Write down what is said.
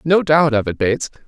No doubt of it, Bates.